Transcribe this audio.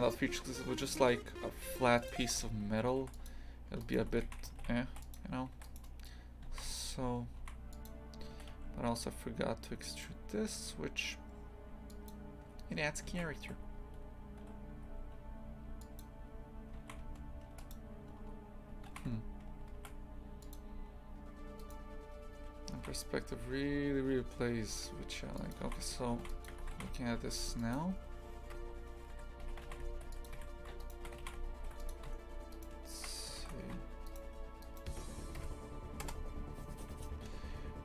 Not feature exclusive, but just like a flat piece of metal, it'll be a bit you know. So, but I also forgot to extrude this, which it adds character. And perspective really plays with challenge. Okay, so looking at this now.